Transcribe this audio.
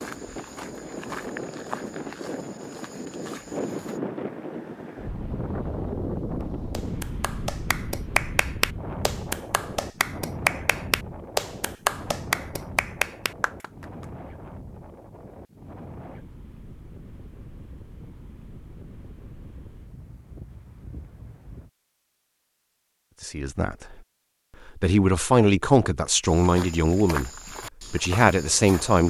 See as that he would have finally conquered that strong-minded young woman, but she had at the same time